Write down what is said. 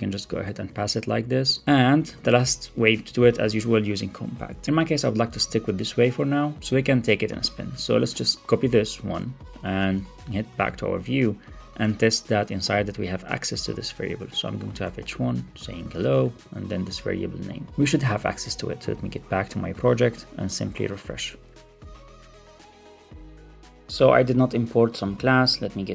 You can just go ahead and pass it like this. And the last way to do it, as usual, using compact. In my case, I would like to stick with this way for now, so we can take it in a spin. So let's just copy this one and hit back to our view and test that inside that we have access to this variable. So I'm going to have h1 saying hello, and then this variable name. We should have access to it. So let me get back to my project and simply refresh. So I did not import some class. Let me get